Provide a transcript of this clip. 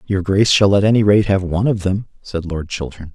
"Your Grace shall at any rate have one of them," said Lord Chiltern.